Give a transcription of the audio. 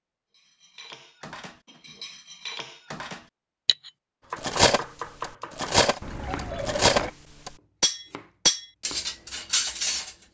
(no speech)